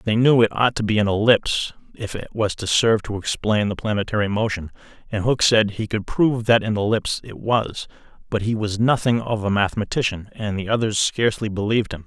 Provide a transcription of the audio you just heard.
They knew it ought to be an ellipse if it was to serve to explain the planetary motion, and Hooke said he could prove that an ellipse it was, but he was nothing of a mathematician, and the others scarcely believed him.